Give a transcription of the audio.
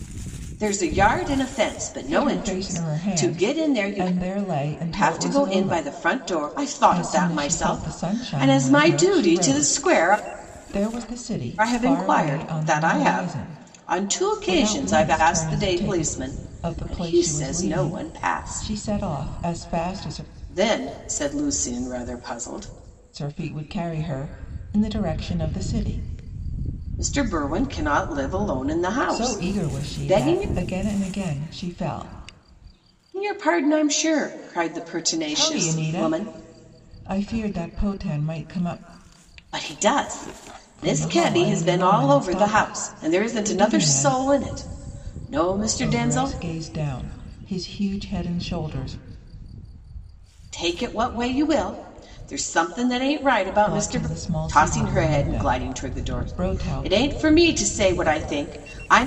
There's a yard and a fence, but no entries. To get in there, you have to go in by the front door. I thought of that myself, and as my duty to the square, there was the city. I have inquired, that I have. On 2 occasions I've asked the day policeman, but he says no one passed. She set off as fast as her... Then, said Lucien, rather puzzled, her feet would carry her in the direction of the city. Mr. Berwin cannot live alone in the house. So eager was she that again and again she fell. Your pardon, I'm sure, cried the pertinacious woman. I feared that Potan might come up. But he does. This cabby has been all over the house, and there isn't another soul in it. No, Mr. Denzel? Gazed down, his huge head and shoulders. Take it what way you will. There's something that ain't right about Mr. Tossing her head and gliding toward the door. It ain't for me to say what I think.